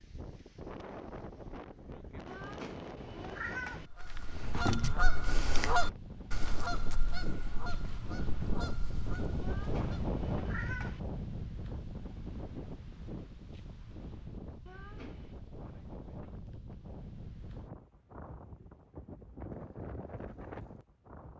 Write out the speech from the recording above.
(no speech)